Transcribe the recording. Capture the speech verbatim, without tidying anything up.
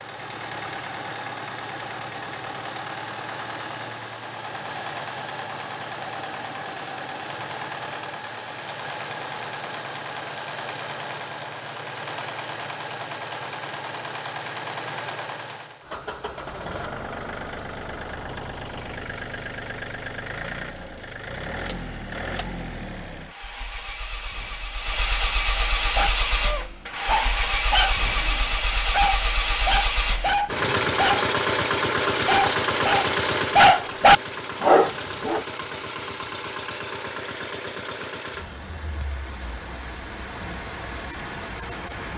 (no speech)